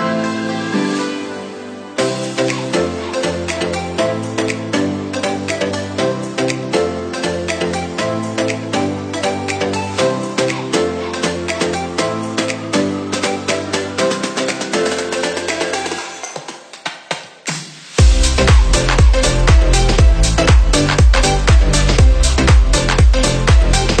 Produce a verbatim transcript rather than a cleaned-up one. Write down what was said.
(no speech)